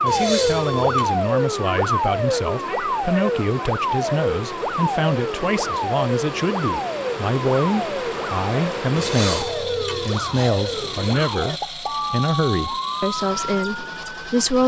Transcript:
As he was telling all these enormous lies about himself, Pinocchio touched his nose and found it twice as long as it should be. My boy, I am a snail, and snails are never in a hurry. Ourselves in this world